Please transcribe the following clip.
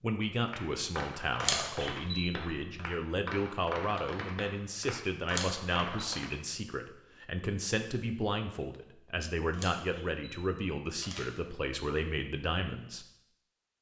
When we got to a small town called Indian Ridge near Leadville, Colorado, the men insisted that I must now proceed in secret and consent to be blindfolded, as they were not yet ready to reveal the secret of the place where they made the diamonds.